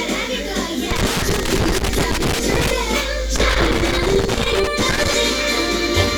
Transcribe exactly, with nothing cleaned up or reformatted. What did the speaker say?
(no speech)